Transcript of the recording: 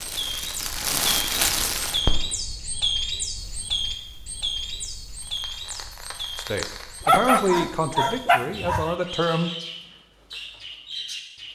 State. Apparently contradictory as another term